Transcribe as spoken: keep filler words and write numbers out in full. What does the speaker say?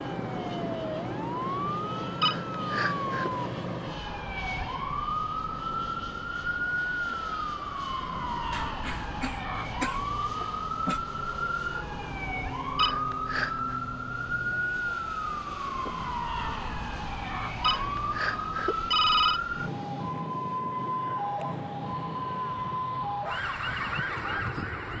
(no speech)